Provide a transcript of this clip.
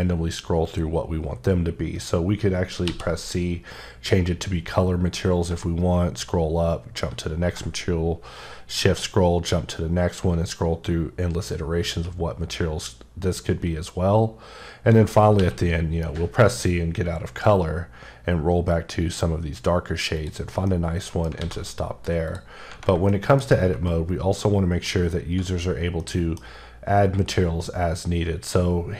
randomly scroll through what we want them to be. So we could actually press C, change it to be color materials if we want, scroll up, jump to the next material, shift scroll, jump to the next one, and scroll through endless iterations of what materials this could be as well. And then finally at the end, we'll press C and get out of color and roll back to some of these darker shades and find a nice one and just stop there. But when it comes to edit mode, we also want to make sure that users are able to add materials as needed. So